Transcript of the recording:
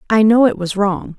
I know it was wrong.